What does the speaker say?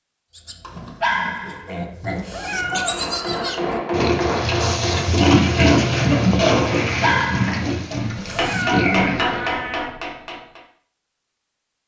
(no speech)